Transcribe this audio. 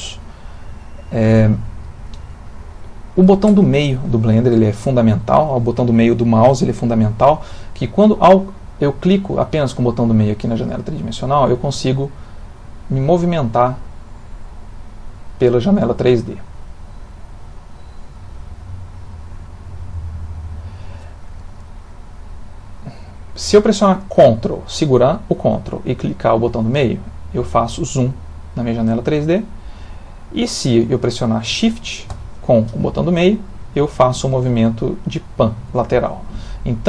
O botão do meio do Blender ele é fundamental, o botão do meio do mouse ele é fundamental, que quando eu clico apenas com o botão do meio aqui na janela tridimensional, eu consigo me movimentar pela janela 3D. Se eu pressionar Ctrl, segurar o Ctrl e clicar o botão do meio, eu faço zoom na minha janela 3D. E se eu pressionar Shift com o botão do meio, eu faço um movimento de pan lateral. Então,